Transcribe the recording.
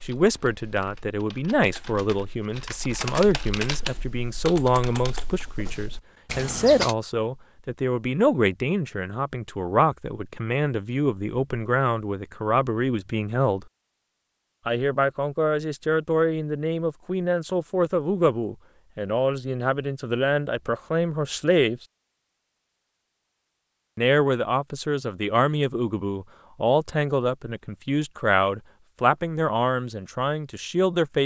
She whispered to Dot that it would be nice for a little human to see some other humans after being so long amongst bush creatures, and said also that there would be no great danger in hopping to a rock that would command a view of the open ground where the corrobboree was being held. "I hereby conquer this territory in the name of Queen and so forth of Oogaboo, and all the inhabitants of the land I proclaim her slaves." There were the officers of the army of Oogaboo, all tangled up in a confused crowd, flapping their arms and trying to shield their faces